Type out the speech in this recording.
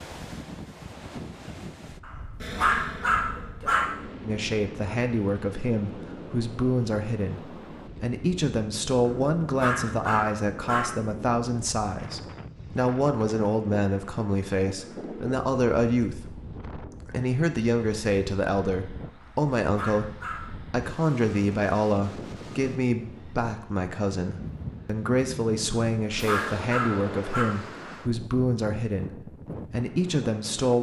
A shape the handiwork of him whose boons are hidden, and each of them stole one glance of the eyes that cost them 1,000 sighs. Now one was an old man of comely face, and the other a youth. And he heard the younger say to the elder, "O my uncle, I conjure thee by Allah, give me back my cousin." And gracefully swaying a shape the handiwork of him whose boons are hidden, and each of them stole